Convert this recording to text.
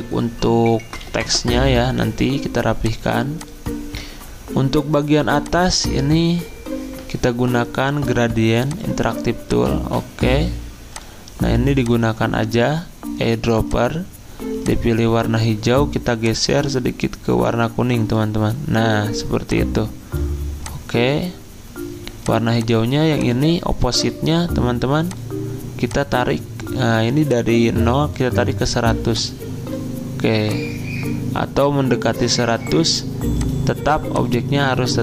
untuk teksnya ya, nanti kita rapihkan. Untuk bagian atas ini kita gunakan gradient interactive tool. Oke. Nah, ini digunakan aja eyedropper. Dipilih warna hijau, kita geser sedikit ke warna kuning, teman-teman. Nah, seperti itu. Oke. Warna hijaunya yang ini opposite-nya, teman-teman. Kita tarik. Nah, ini dari 0 kita tarik ke 100. Oke. Atau mendekati 100, tetap objeknya harus